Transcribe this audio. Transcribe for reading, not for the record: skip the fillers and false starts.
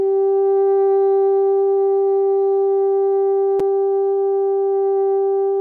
(no speech)